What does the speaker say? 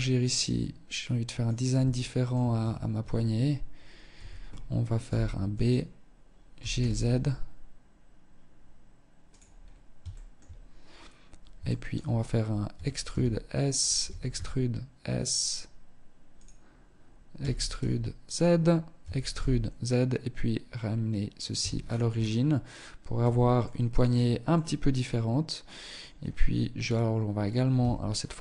Ici, j'ai envie de faire un design différent à ma poignée. On va faire un B, G, Z. Et puis on va faire un extrude S, extrude S, extrude Z, extrude Z, et puis ramener ceci à l'origine pour avoir une poignée un petit peu différente. Et puis on va également, alors cette fois